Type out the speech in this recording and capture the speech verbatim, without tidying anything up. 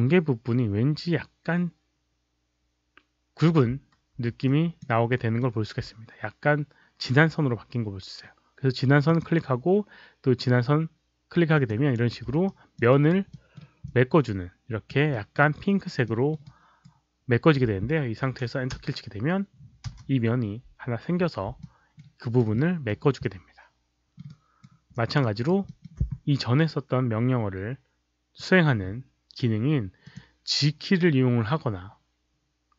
경계 부분이 왠지 약간 굵은 느낌이 나오게 되는 걸 볼 수가 있습니다. 약간 진한 선으로 바뀐 거 볼 수 있어요. 그래서 진한 선 클릭하고 또 진한 선 클릭하게 되면 이런 식으로 면을 메꿔주는, 이렇게 약간 핑크색으로 메꿔지게 되는데요. 이 상태에서 엔터키를 치게 되면 이 면이 하나 생겨서 그 부분을 메꿔주게 됩니다. 마찬가지로 이전에 썼던 명령어를 수행하는 기능인 G키를 이용을 하거나